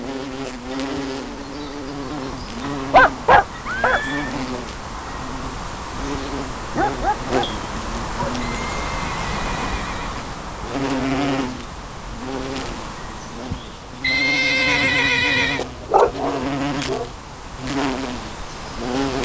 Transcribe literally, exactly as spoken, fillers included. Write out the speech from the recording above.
(no speech)